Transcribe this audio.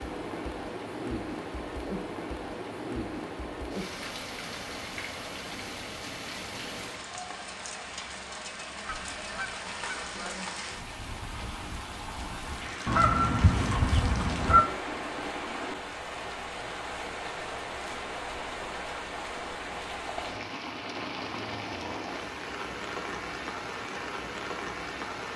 (no speech)